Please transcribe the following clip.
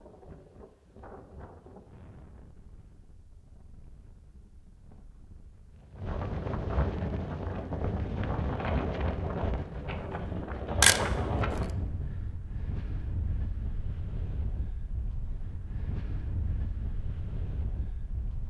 (no speech)